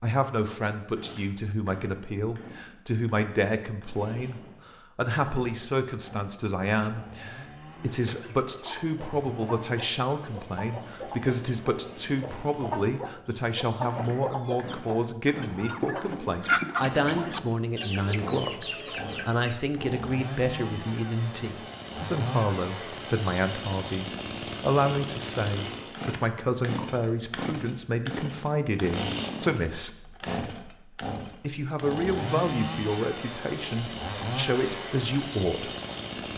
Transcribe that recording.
I have no friend but you to whom I can appeal, to whom I dare complain. Unhappily circumstanced as I am, it is but too probable that I shall complain, because it is but too probably that I shall have more and more cause given me for complaint. I dined this morning at 9 o'clock, and I think it agreed better with me than tea. Cousin Harlowe, said my Aunt Hervey, allow me to say that my cousin Clary's prudence may be confided in. So, miss, if you have a real value for your reputation, show it as you ought.